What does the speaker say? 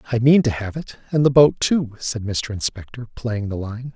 "I mean to have it, and the boat too," said Mr. Inspector, playing the line.